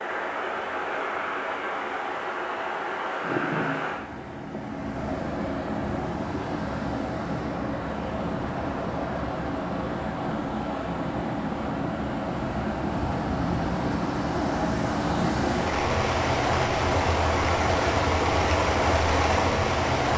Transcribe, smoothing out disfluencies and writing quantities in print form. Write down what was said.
(no speech)